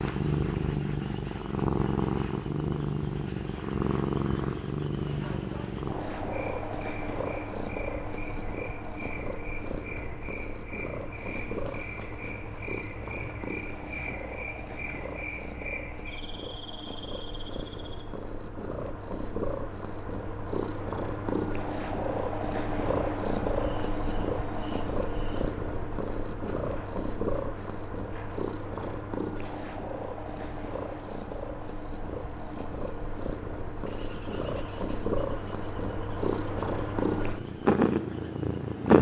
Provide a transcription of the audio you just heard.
(no speech)